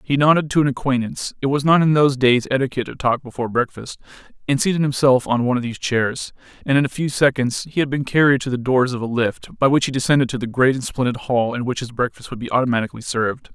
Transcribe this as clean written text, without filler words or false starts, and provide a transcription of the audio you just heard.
He nodded to an acquaintance. It was not in those days etiquette to talk before breakfast, and seated himself on one of these chairs, and in a few seconds he had been carried to the doors of a lift, by which he descended to the great and splendid hall in which his breakfast would be automatically served.